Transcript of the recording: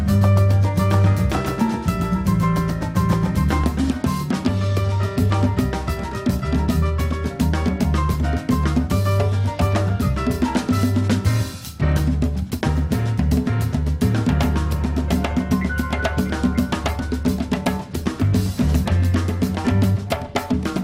(no speech)